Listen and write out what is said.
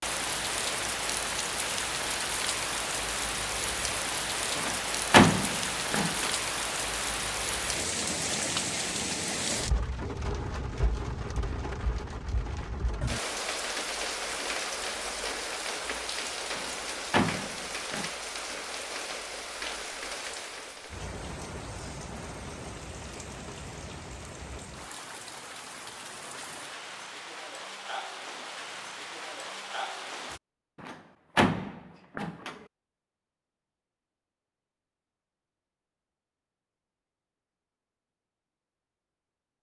(no speech)